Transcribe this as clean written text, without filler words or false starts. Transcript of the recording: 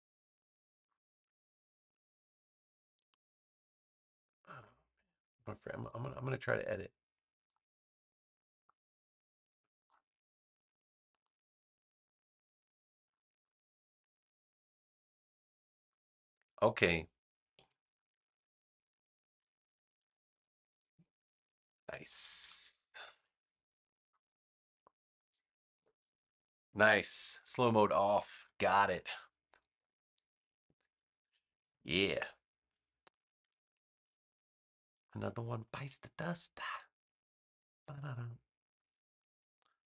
I'm gonna try to edit. Okay. Nice. Nice. Slow mode off. Got it. Yeah. Another one bites the dust.